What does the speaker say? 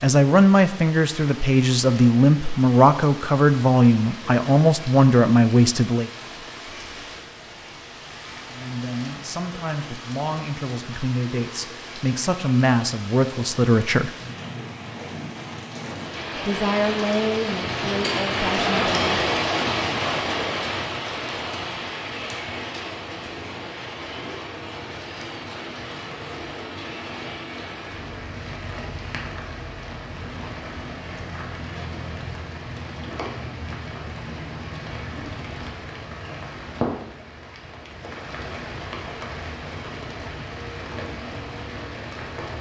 As I run my fingers through the pages of the limp, Morocco-covered volume, I almost wonder at my wasted labor. And then, sometimes with long intervals between their dates, make such a mass of worthless literature. Desire lay in a great old-fashioned bed.